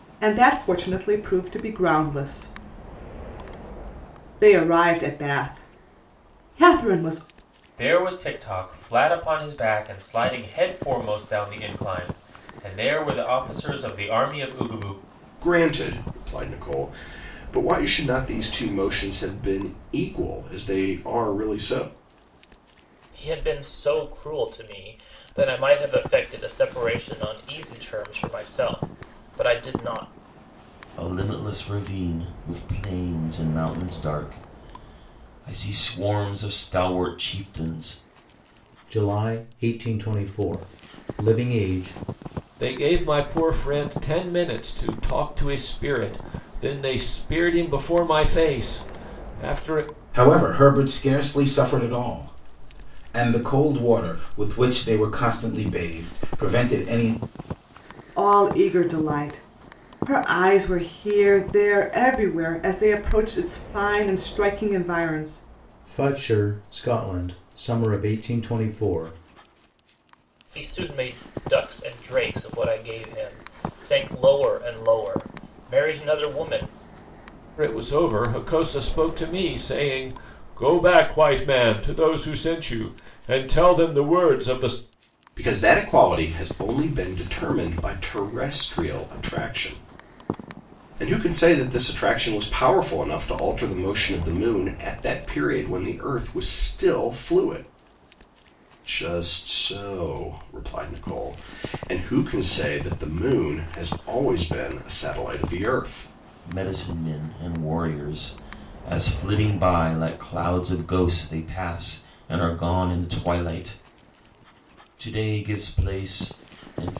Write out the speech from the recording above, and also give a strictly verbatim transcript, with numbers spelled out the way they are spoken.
and that fortunately proved to be groundless. They arrived at Bath. Catherine was... There was Tik-Tok, flat upon his back and sliding head foremost down the incline. And there were the officers of the army of Oogaboo. Granted, replied Nicole, but why should not these two motions have been equal, as they are really so? He had been so cruel to me that I might have effected a separation on easy terms for myself, but I did not. A limitless ravine, with plains and mountains dark. I see swarms of stalwart chieftains. July eighteen twenty-four. Living age. They gave my poor friend ten minutes to talk to his spirit. Then they speared him before my face. After it... However, Herbert scarcely suffered at all, and the cold water with which they were constantly bathed prevented any... All eager delight. Her eyes were here, there, everywhere as they approached its fine and striking environs. Fifeshire, Scotland, summer of eighteen twenty-four. He soon made ducks and drakes of what I gave him, sank lower and lower, married another woman. After it was over, Hokosa spoke to me, saying, "Go back, white man, to those who sent you, and tell them the words of the..." Because that equality has only been determined by terrestrial attraction. And who can say that this attraction was powerful enough to alter the motion of the moon at that period when the earth was still fluid? Just so, replied Nicole. And who can say that the moon has always been a satellite of the earth? Medicine men and warriors, as flitting by like clouds of ghosts they pass and are gone in the twilight. Today gives place and